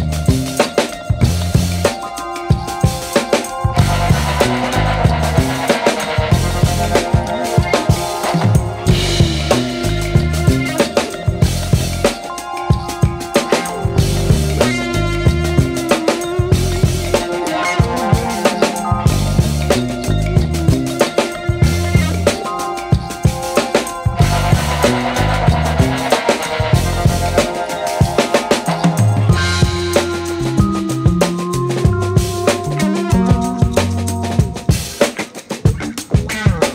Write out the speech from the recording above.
(no speech)